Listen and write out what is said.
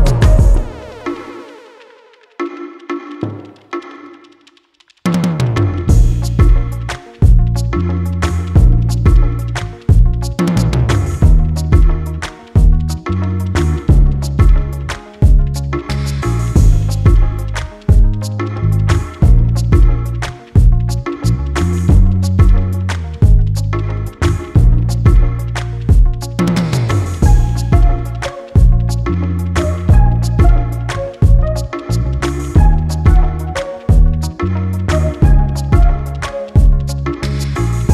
(no speech)